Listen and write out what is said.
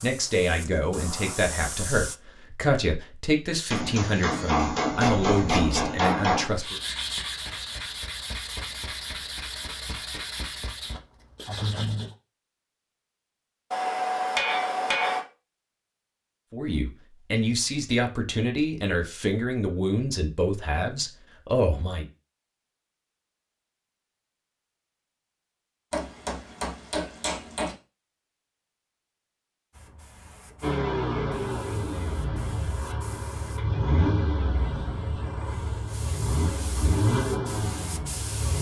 Next day I go and take that half to her. Katya, take this 1,500 from me. I'm a low beast and an untrusted. For you, and you seize the opportunity and are fingering the wounds in both halves? Oh my.